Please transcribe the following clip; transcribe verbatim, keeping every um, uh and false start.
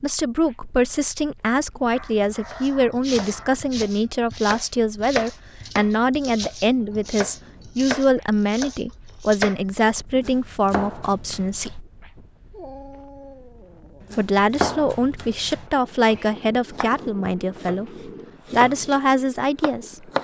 mister Brooke, persisting as quietly as if he were only discussing the nature of last year's weather and nodding at the end with his usual amenity, was an exasperating form of obstinacy. But Ladislaw won't be shipped off like a head of cattle, my dear fellow. Ladislaw has his ideas.